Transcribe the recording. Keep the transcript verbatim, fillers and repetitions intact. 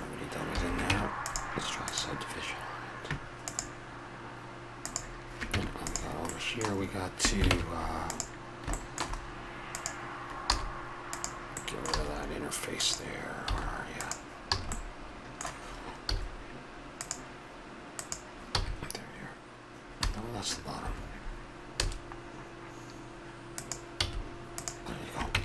How many dollars in there? Let's try subdivision on it. Uh, over here we got to uh, get rid of that interface there. Where are you? There you are. Oh, that's the bottom.